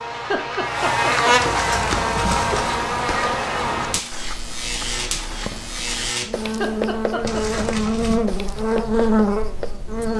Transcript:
(no speech)